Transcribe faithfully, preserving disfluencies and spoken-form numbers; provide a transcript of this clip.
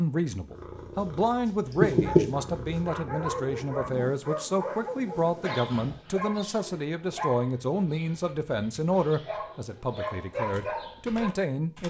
unreasonable. How blind with rage must have been that administration of affairs which so quickly brought the government to the necessity of destroying its own means of defense in order, as it publicly declared, to maintain its